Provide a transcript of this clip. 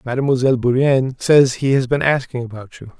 Mademoiselle Bourienne says he has been asking about you.